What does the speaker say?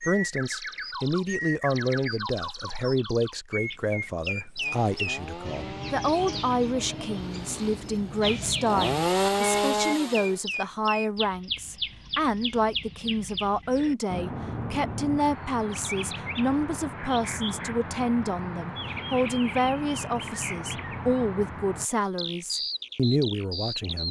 For instance, immediately on learning the death of Harry Blake's great-grandfather, I issued a call. The old Irish kings lived in great style, especially those of the higher ranks, and, like the kings of our own day, kept in their palaces numbers of persons to attend on them, holding various offices, all with good salaries. He knew we were watching him,